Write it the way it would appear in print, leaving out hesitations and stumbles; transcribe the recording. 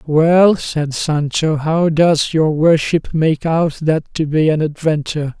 "Well," said Sancho, "how does your worship make out that to be an adventure?"